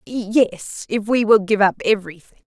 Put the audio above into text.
Yes, if we will give up everything.